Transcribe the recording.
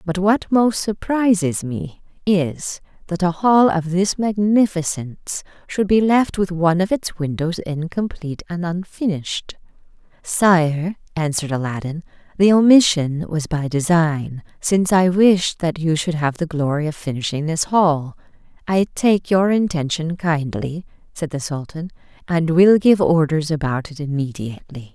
But what most surprises me is that a hall of this magnificence should be left with one of its windows incomplete and unfinished. "Sire," answered Aladdin, "the omission was by design, since I wished that you should have the glory of finishing this hall. I take your intention kindly," said the Sultan, "and will give orders about it immediately."